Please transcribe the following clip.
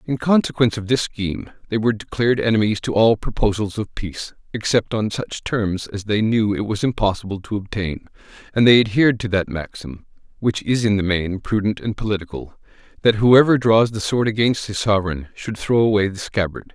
In consequence of this scheme, they were declared enemies to all proposals of peace, except on such terms as they knew it was impossible to obtain, and they adhered to that maxim, which is in the main prudent and political, that whoever draws the sword against his sovereign should throw away the scabbard.